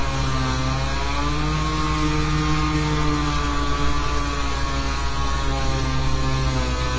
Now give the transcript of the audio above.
(no speech)